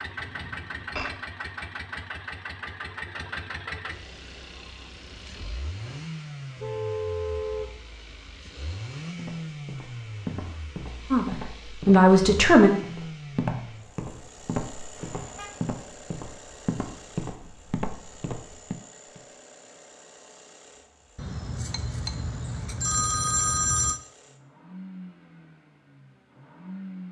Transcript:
And I was determined.